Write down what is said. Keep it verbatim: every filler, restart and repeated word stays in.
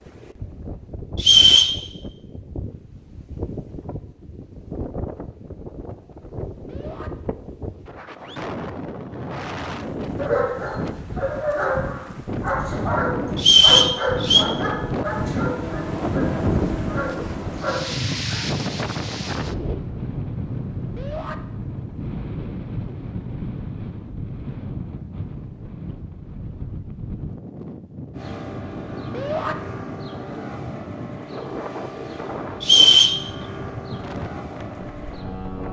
(no speech)